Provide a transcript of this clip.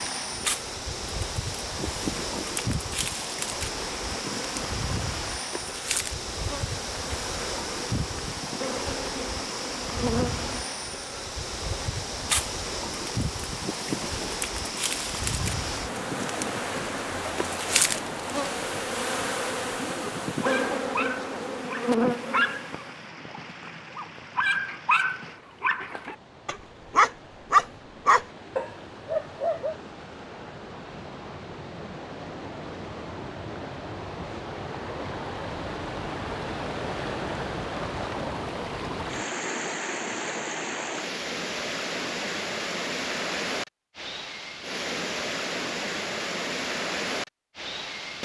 (no speech)